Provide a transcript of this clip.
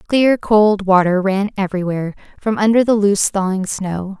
Clear, cold water ran everywhere from under the loose thawing snow.